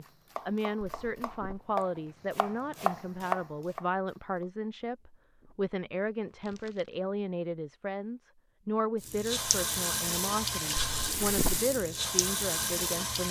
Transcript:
a man with certain fine qualities that were not incompatible with violent partisanship, with an arrogant temper that alienated his friends, nor with bitter personal animosity, one of the bitterest being directed against the